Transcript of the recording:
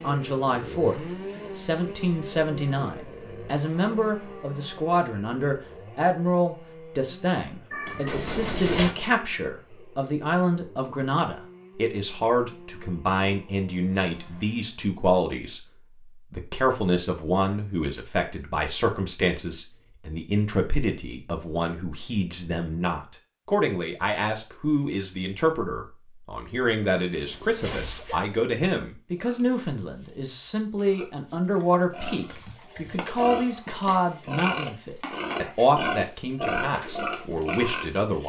On July 4, 1779, as a member of the squadron under Admiral d'Estaing, it assisted in the capture of the island of Grenada. It is hard to combine and unite these two qualities: the carefulness of one who is affected by circumstances, and the intrepidity of one who heeds them not. Accordingly, I ask who is the interpreter. On hearing that it is Chrysippus, I go to him. Because Newfoundland is simply an underwater peak, you could call these cod mountain fish. That aught that came to pass, or wished it otherwise.